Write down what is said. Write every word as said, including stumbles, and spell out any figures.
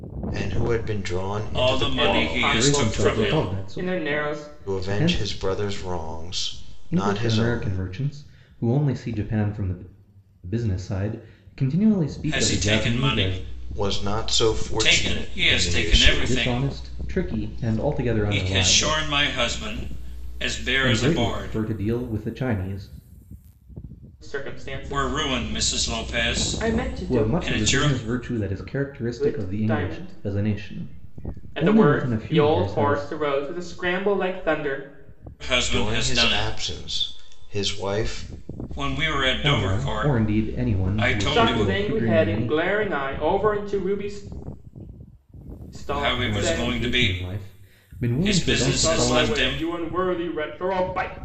and who had been drawn into All the, the money he used to from him in their narrows to avenge his brother's wrongs, not his American own. Merchants, who only see Japan from the business side, continually speak has of he taken money? Was not so fortunate. Taken. He has taken everything. Dishonest, tricky, and altogether unreliable. He has shorn my husband, as bare as a board. For to deal with the Chinese. Circumstances. We're ruined, Missus Lopez. I meant to do. Well, much and of the business virtue that is characteristic of the English diamond. As a nation. At the word, the old horse arose with a scramble like thunder. Husband During has his done absence, his wife. When we were at Dovercourt, or indeed anyone, I told you. Shot his angry head and glaring eye over into Ruby's stall. How he was going to be. His business has left him. You unworthy wretch, or I'll bite.